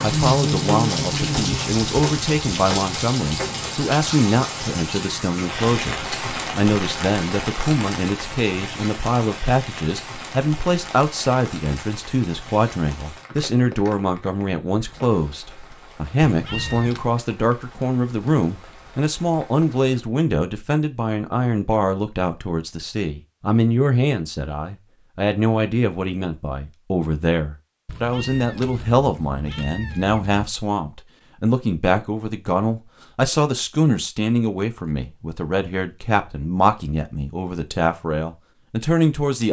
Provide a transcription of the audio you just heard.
I followed the llama off the beach and was overtaken by Montgomery, who asked me not to enter the stone enclosure. I noticed then that the puma in its cage and the pile of packages had been placed outside the entrance to this quadrangle. This inner door Montgomery at once closed. A hammock was slung across the darker corner of the room, and a small unglazed window defended by an iron bar looked out towards the sea. "I'm in your hands," said I. I had no idea of what he meant by "over there." But I was in that little hell of mine again, now half swamped, and looking back over the gunwale, I saw the schooner standing away from me, with the red-haired captain mocking at me over the taffrail, and turning towards the